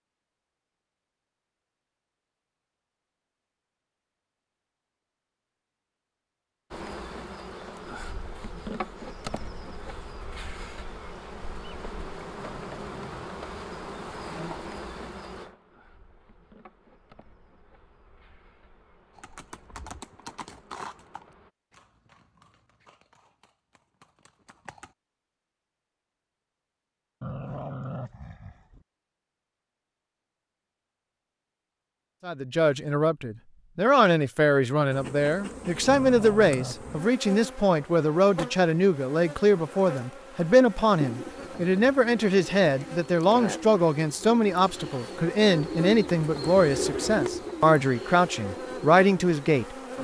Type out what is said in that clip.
The judge interrupted. There aren't any ferries running up there. The excitement of the race, of reaching this point where the road to Chattanooga lay clear before them, had been upon him. It had never entered his head that their long struggle against so many obstacles could end in anything but glorious success. Marjorie, crouching, riding to his gait,